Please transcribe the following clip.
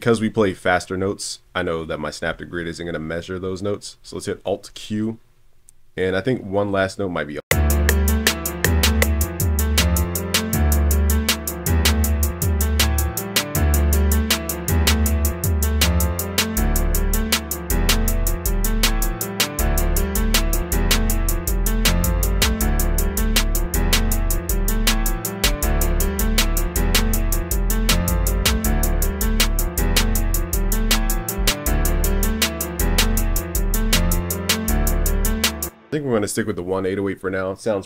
because we play faster notes, I know that my snap to grid isn't going to measure those notes. So let's hit Alt Q. And I think one last note might be I think we're going to stick with the 1 808 for now. It sounds